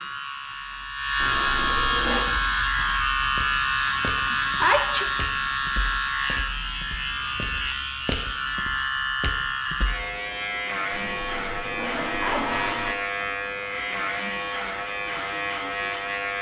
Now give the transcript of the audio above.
(no speech)